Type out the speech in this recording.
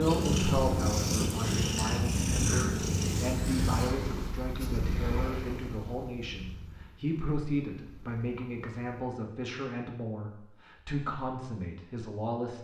Bill will tell, however, on his violent temper and the violence of striking the terror into the whole nation, he proceeded, by making examples of Fisher and Moore, to consummate his lawless